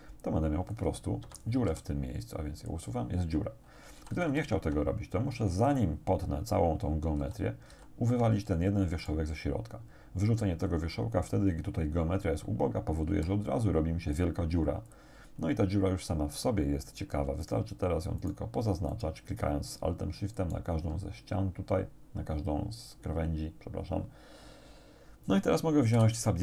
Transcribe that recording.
to będę miał po prostu dziurę w tym miejscu, a więc ją usuwam, jest dziura. Gdybym nie chciał tego robić, to muszę, zanim potnę całą tą geometrię, wywalić ten jeden wierzchołek ze środka. Wyrzucenie tego wierzchołka wtedy, gdy tutaj geometria jest uboga, powoduje, że od razu robi mi się wielka dziura. No i ta dziura już sama w sobie jest ciekawa. Wystarczy teraz ją tylko pozaznaczać, klikając z Altem Shiftem na każdą ze ścian tutaj, na każdą z krawędzi, przepraszam. No i teraz mogę wziąć